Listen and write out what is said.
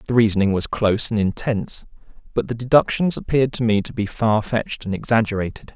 The reasoning was close and intense, but the deductions appeared to me to be far-fetched and exaggerated.